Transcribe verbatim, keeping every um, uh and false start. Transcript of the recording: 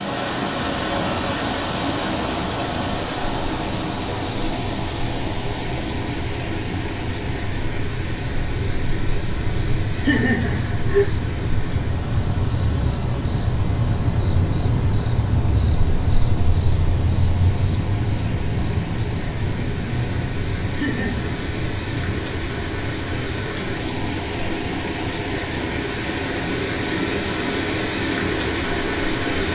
(no speech)